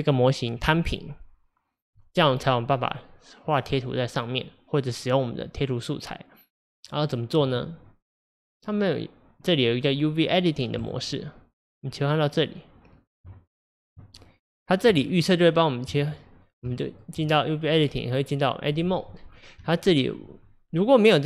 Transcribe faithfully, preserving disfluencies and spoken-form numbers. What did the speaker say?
这个模型摊平，这样才有办法画贴图在上面，或者使用我们的贴图素材。然后怎么做呢？上面有这里有一个叫 U V Editing 的模式，我们切换到这里，它这里预设就会帮我们切，我们就进到 U V Editing， 会进到 Edit Mode。它这里如果没有